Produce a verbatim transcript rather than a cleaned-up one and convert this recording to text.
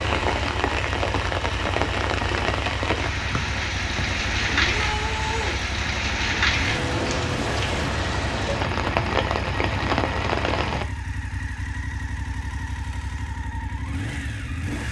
(no speech)